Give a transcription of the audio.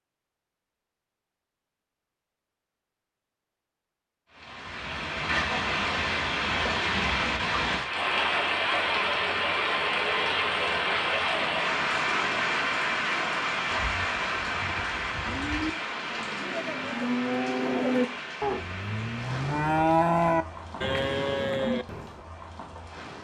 (no speech)